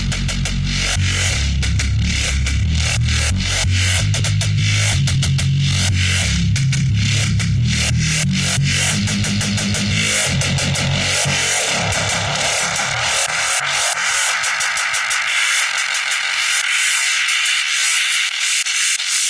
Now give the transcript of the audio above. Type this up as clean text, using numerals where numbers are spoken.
(no speech)